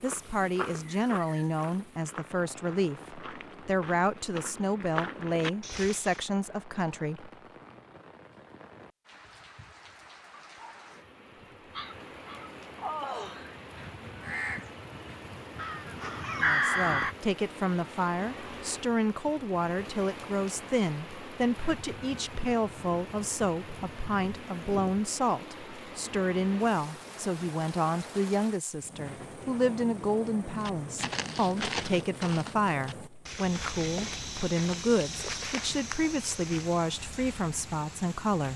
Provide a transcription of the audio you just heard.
This party is generally known as the First Relief. Their route to the snow belt lay through sections of country slow. Take it from the fire, stir in cold water till it grows thin, then put to each pailful of soap a pint of blown salt. Stir it in well. So he went on to the youngest sister, who lived in a golden palace. Take it from the fire. When cool, put in the goods, which should previously be washed free from spots and color.